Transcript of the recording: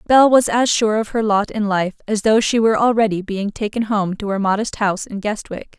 Belle was as sure of her lot in life as though she were already being taken home to her modest house in Guestwick.